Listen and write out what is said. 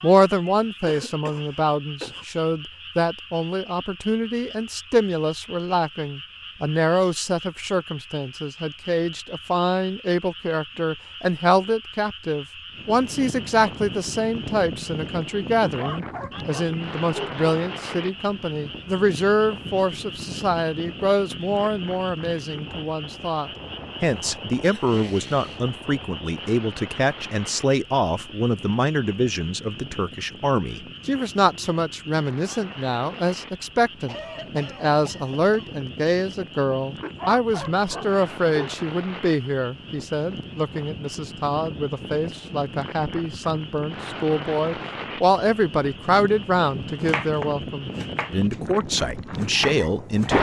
More than one face among the Bowdens showed that only opportunity and stimulus were lacking. A narrow set of circumstances had caged a fine, able character and held it captive. One sees exactly the same types in a country gathering as in the most brilliant city company. The reserve force of society grows more and more amazing to one's thought. Hence, the emperor was not unfrequently able to catch and slay off one of the minor divisions of the Turkish army. She was not so much reminiscent now as expectant, and as alert and gay as a girl. "I was master afraid she wouldn't be here," he said, looking at Mrs. Todd with a face like a happy, sunburnt schoolboy, while everybody crowded round to give their welcome. Into quartzite and shale into